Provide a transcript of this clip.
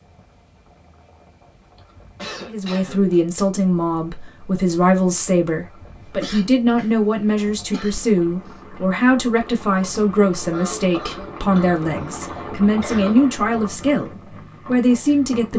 He made his way through the insulting mob with his rival's saber, but he did not know what measures to pursue, or how to rectify so gross a mistake upon their legs, commencing a new trial of skill, where they seemed to get the